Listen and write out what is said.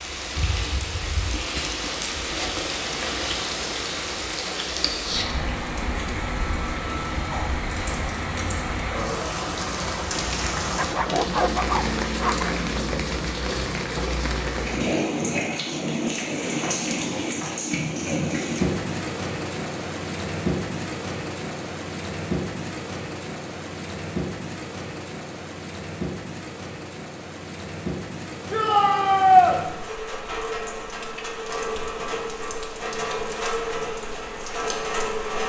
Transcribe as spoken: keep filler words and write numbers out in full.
(no speech)